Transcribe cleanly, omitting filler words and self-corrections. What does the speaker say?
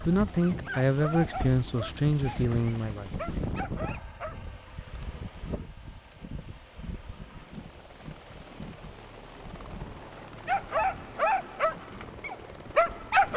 do not think I have ever experienced so strange a feeling in my life.